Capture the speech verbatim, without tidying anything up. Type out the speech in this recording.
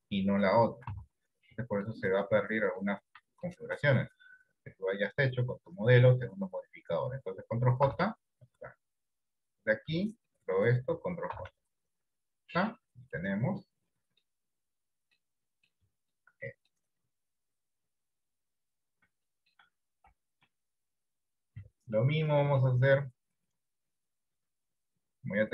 y no la otra. Entonces, por eso se va a perder algunas configuraciones que tú hayas hecho con tu modelo según los modificadores. Entonces, control J, acá. De aquí, todo esto, control J. Acá tenemos esto. Lo mismo vamos a hacer. Voy a